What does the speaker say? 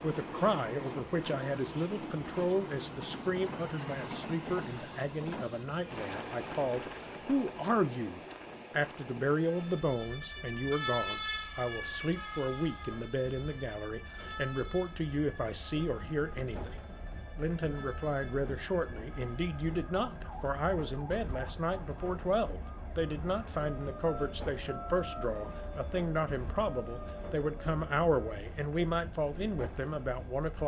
with a cry over which I had as little control as the scream uttered by a sleeper in the agony of a nightmare, I called, "Who are you? After the burial of the bones, and you are gone, I will sleep for a week in the bed in the gallery, and report to you if I see or hear anything." Linton replied rather shortly, "Indeed you did not, for I was in bed last night before 12. They did not find in the coverts they should first draw, a thing not improbable. They would come our way, and we might fall in with them about 1 o'clock.